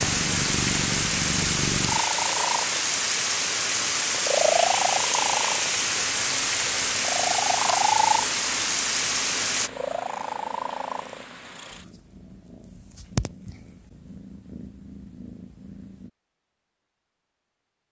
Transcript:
(no speech)